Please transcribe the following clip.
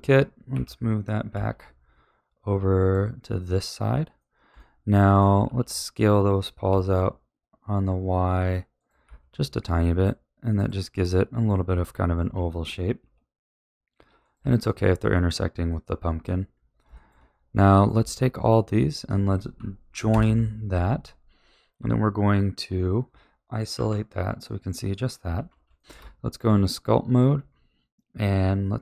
kit. Let's move that back over to this side. Now let's scale those paws out on the Y just a tiny bit, and that just gives it a little bit of kind of an oval shape. And it's okay if they're intersecting with the pumpkin. Now let's take all these and let's join that, and then we're going to isolate that so we can see just that. Let's go into sculpt mode, and